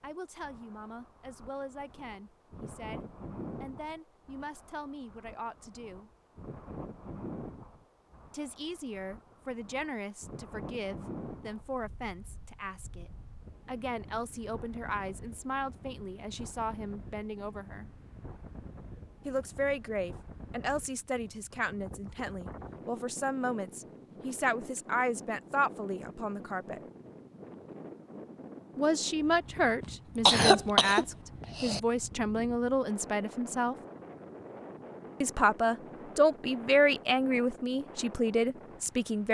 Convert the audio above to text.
I will tell you, Mama, as well as I can, he said, and then you must tell me what I ought to do. 'Tis easier for the generous to forgive than for offense to ask it. Again, Elsie opened her eyes and smiled faintly as she saw him bending over her. He looks very grave, and Elsie studied his countenance intently, while for some moments he sat with his eyes bent thoughtfully upon the carpet. Was she much hurt? Mr. Dinsmore asked, his voice trembling a little in spite of himself. Please, Papa, don't be very angry with me, she pleaded, speaking very